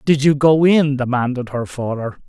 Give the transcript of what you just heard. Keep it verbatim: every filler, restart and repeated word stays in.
Did you go in?" demanded her father.